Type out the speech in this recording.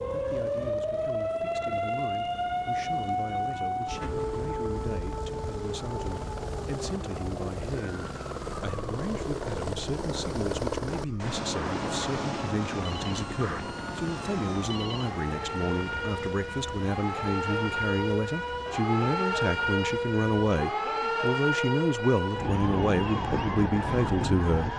But the ideals becoming fixed in her mind was shown by a letter which she wrote later in the day to Adam Sargent and sent to him by hand. I have arranged with Adam certain signals which may be necessary if certain eventualities occur. So Nathaniel was in the library next morning after breakfast when Adam came to him carrying a letter. She will never attack when she can run away, although she knows well that running away would probably be fatal to her.